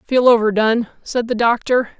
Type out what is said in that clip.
"Feel overdone," said the doctor.